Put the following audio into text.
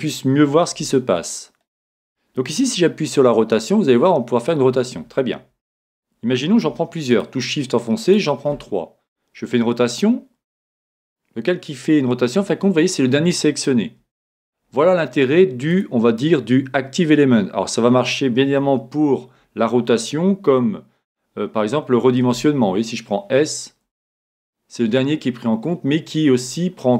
puisse mieux voir ce qui se passe. Donc ici, si j'appuie sur la rotation, vous allez voir, on va pouvoir faire une rotation. Très bien. Imaginons, j'en prends plusieurs. Touche Shift enfoncé, j'en prends 3. Je fais une rotation. Le calque qui fait une rotation, en fin de compte, vous voyez, c'est le dernier sélectionné. Voilà l'intérêt du, on va dire, du Active Element. Alors ça va marcher bien évidemment pour la rotation, comme par exemple le redimensionnement. Vous voyez, si je prends S, c'est le dernier qui est pris en compte, mais qui aussi prend